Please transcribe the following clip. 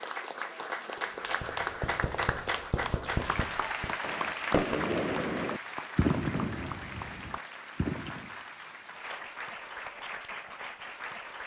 (no speech)